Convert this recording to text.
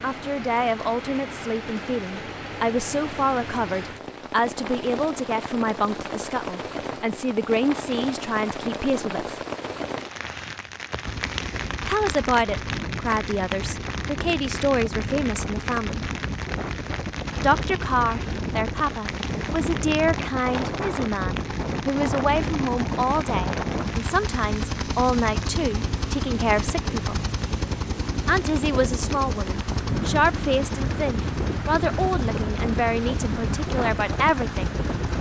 After a day of alternate sleep and feeding, I was so far recovered as to be able to get from my bunk to the scuttle, and see the green seas trying to keep pace with us. "Tell us about it," cried the others, for Katie's stories were famous in the family. Dr. Carr, their papa, was a dear, kind, busy man, who was away from home all day, and sometimes all night too, taking care of sick people. Aunt Izzie was a small woman, sharp-faced and thin, rather old-looking and very neat and particular about everything.